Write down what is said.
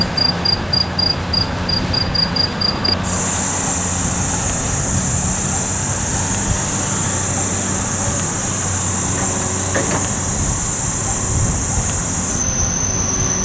(no speech)